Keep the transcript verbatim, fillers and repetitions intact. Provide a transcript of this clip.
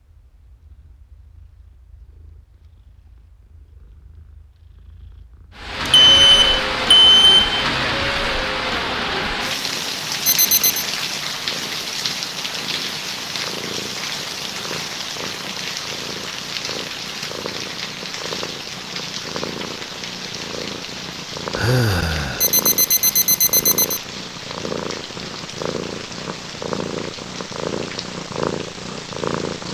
(no speech)